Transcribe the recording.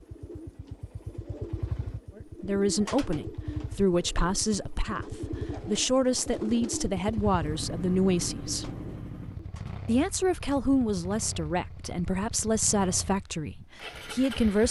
There is an opening through which passes a path, the shortest that leads to the headwaters of the Nueces. The answer of Calhoun was less direct and perhaps less satisfactory. He had conversed